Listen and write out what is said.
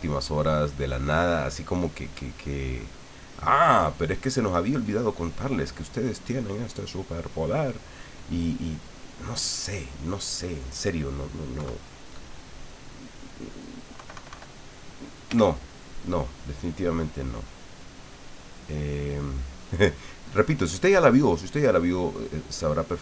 últimas horas de la nada, así como que pero es que se nos había olvidado contarles que ustedes tienen este superpoder y no sé, en serio, no, definitivamente no. Repito, si usted ya la vio, sabrá perfectamente.